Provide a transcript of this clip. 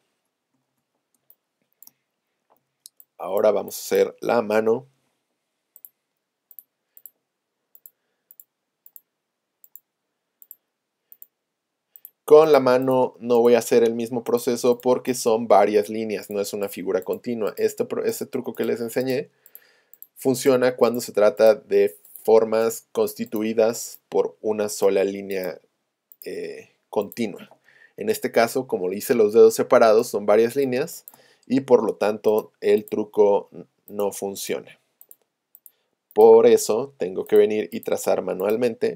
Ahora vamos a hacer la mano. Con la mano no voy a hacer el mismo proceso porque son varias líneas, no es una figura continua. Este truco que les enseñé funciona cuando se trata de formas constituidas por una sola línea continua. En este caso, como le hice los dedos separados, son varias líneas y por lo tanto el truco no funciona. Por eso tengo que venir y trazar manualmente